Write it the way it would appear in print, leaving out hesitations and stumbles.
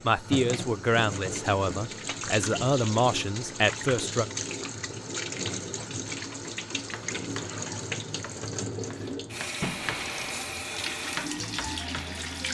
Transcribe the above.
My fears were groundless, however, as the other Martians at first struck.